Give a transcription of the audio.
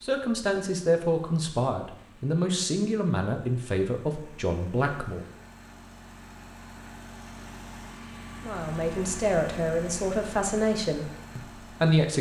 Circumstances therefore conspired in the most singular manner in favour of John Blackmore. Well, made him stare at her in a sort of fascination. And the